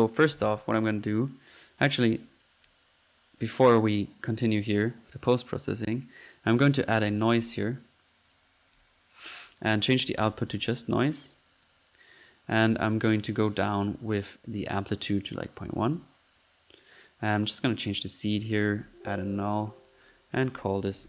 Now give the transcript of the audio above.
So first off, what I'm going to do, actually, before we continue here, the post-processing, I'm going to add a noise here and change the output to just noise. And I'm going to go down with the amplitude to like 0.1. I'm just going to change the seed here, add a null, and call this